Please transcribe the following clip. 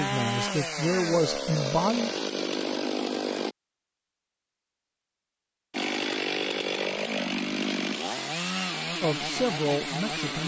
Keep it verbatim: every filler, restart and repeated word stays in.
recognized that there was embodied of several Mexican